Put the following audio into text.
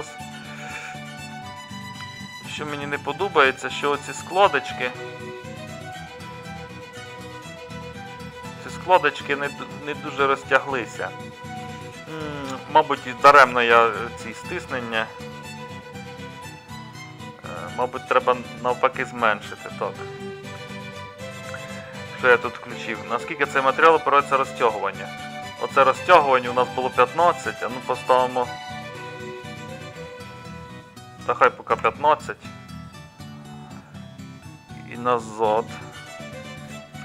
Що мені не подобається, що оці складочки... Складочки не дуже розтяглися. Мабуть, даремно я ці стиснення. Мабуть, треба навпаки зменшити. Так. Що я тут включив? Наскільки цей матеріал опирається розтягування? Оце розтягування у нас було 15, а ну поставимо... Та хай поки 15. І назад.